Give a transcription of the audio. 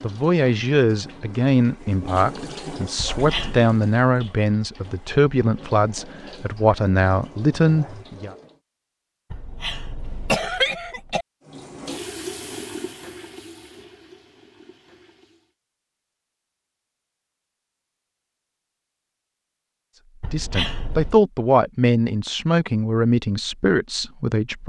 The voyageurs again embarked and swept down the narrow bends of the turbulent floods at what are now Lytton, distant. They thought the white men in smoking were emitting spirits with each breath.